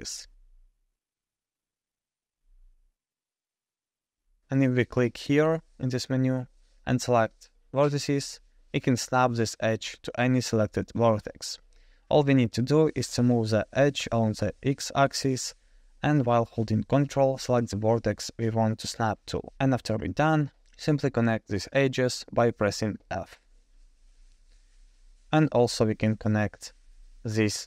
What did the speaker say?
And if we click here in this menu and select vertices, we can snap this edge to any selected vertex. All we need to do is to move the edge along the x-axis, and while holding Ctrl, select the vertex we want to snap to. And after we're done, simply connect these edges by pressing F. And also we can connect these